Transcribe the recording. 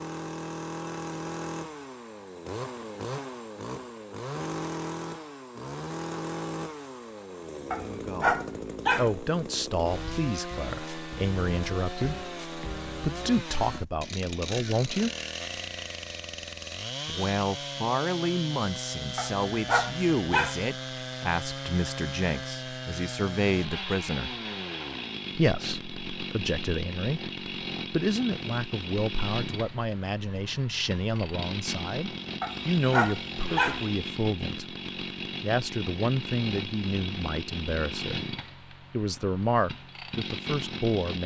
Oh, don't stall, please, Claire, Amory interrupted. But do talk about me a little, won't you? Well, Farley Munson, so it's you, is it? Asked Mr. Jenks, as he surveyed the prisoner. Yes, objected Amory. But isn't it lack of willpower to let my imagination shinny on the wrong side? You know you're perfectly effulgent. He asked her the one thing that he knew might embarrass her. It was the remark that the first bore